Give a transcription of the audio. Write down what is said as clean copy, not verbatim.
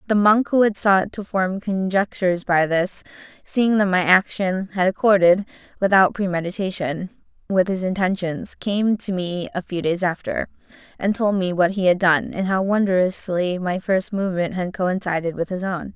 The monk who had sought to form conjectures by this, seeing that my action had accorded, without premeditation, with his intentions, came to me a few days after, and told me what he had done, and how wondrously my first movement had coincided with his own.